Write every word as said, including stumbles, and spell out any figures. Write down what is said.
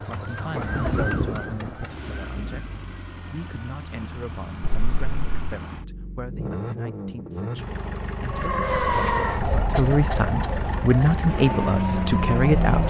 or confining cells to a particular object, we could not enter upon some grand experiment worthy of the nineteenth century, and further developments of artillery science would not enable us to carry it out